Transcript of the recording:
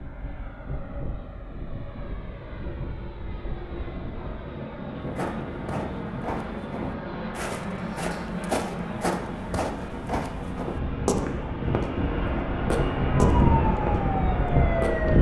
(no speech)